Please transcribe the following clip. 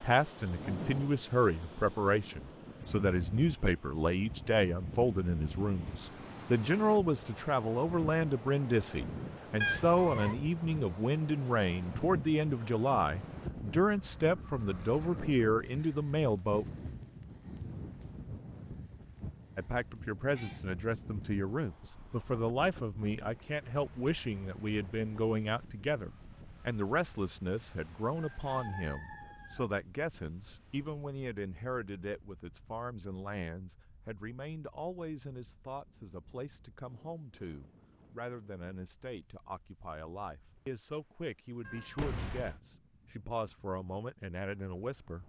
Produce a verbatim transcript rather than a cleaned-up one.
passed in a continuous hurry of preparation, so that his newspaper lay each day unfolded in his rooms. The general was to travel overland to Brindisi, and so on an evening of wind and rain toward the end of July, Durrance stepped from the Dover pier into the mail boat. I packed up your presents and addressed them to your rooms, but for the life of me I can't help wishing that we had been going out together. And the restlessness had grown upon him, so that Guessens, even when he had inherited it with its farms and lands, had remained always in his thoughts as a place to come home to, rather than an estate to occupy a life. He is so quick he would be sure to guess. She paused for a moment and added in a whisper,